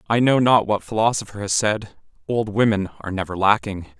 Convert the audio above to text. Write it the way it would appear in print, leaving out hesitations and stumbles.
I know not what philosopher has said, old women are never lacking.